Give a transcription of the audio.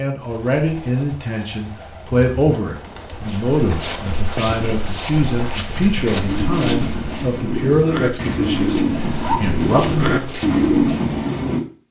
hand already in intention played over it, the motive as a sign of the season and feature of the time of the purely expeditious and rough